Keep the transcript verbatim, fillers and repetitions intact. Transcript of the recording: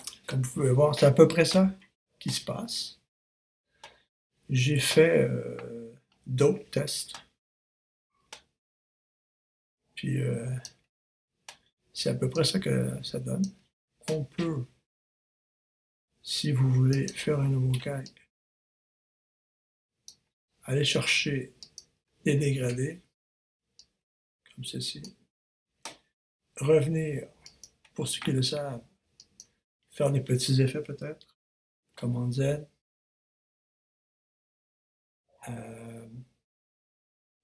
Comme vous pouvez voir, c'est à peu près ça qui se passe. J'ai fait euh, d'autres tests. Puis, euh, c'est à peu près ça que ça donne. On peut, si vous voulez faire un nouveau calque, aller chercher des dégradés, comme ceci. Revenir, pour ceux qui le savent, faire des petits effets peut-être, commande Z. Euh,